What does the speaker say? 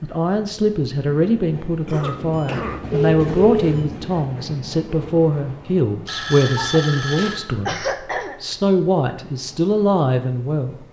But iron slippers had already been put upon the fire, and they were brought in with tongs and set before her. Hills, where the 7 dwarfs dwell. Snow White is still alive and well.